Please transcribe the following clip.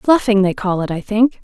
Fluffing, they call it, I think.